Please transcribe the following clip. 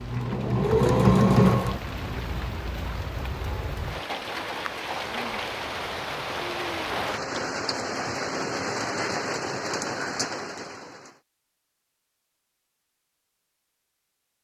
(no speech)